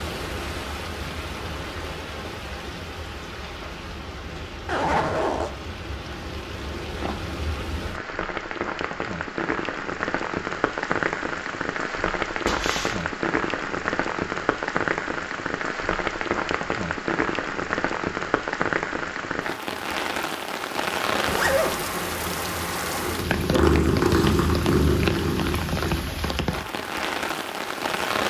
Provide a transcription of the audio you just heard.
(no speech)